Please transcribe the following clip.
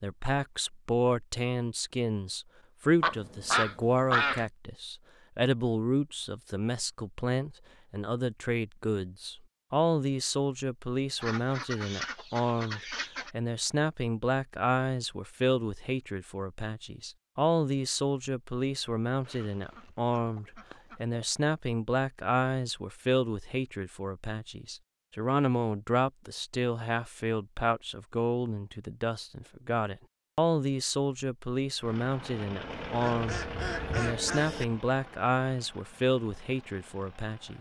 Their packs bore tanned skins, fruit of the saguaro cactus, edible roots of the mescal plant, and other trade goods. All these soldier police were mounted and armed, and their snapping black eyes were filled with hatred for Apaches. All these soldier police were mounted and armed, and their snapping black eyes were filled with hatred for Apaches. Geronimo dropped the still half-filled pouch of gold into the dust and forgot it. All these soldier police were mounted and armed, and their snapping black eyes were filled with hatred for Apaches.